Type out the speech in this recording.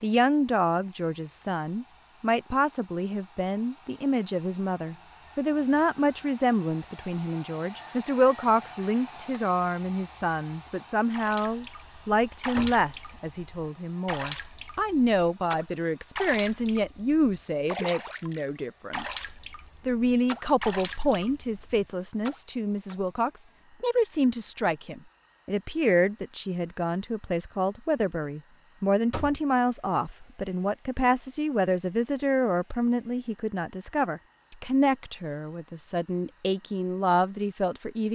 The young dog, George's son, might possibly have been the image of his mother, for there was not much resemblance between him and George. Mr. Wilcox linked his arm in his son's, but somehow liked him less as he told him more. I know by bitter experience, and yet you say it makes no difference. The really culpable point, his faithlessness to Mrs. Wilcox, never seemed to strike him. It appeared that she had gone to a place called Weatherbury, more than 20 miles off, but in what capacity, whether as a visitor or permanently, he could not discover. Connect her with the sudden aching love that he felt for Evie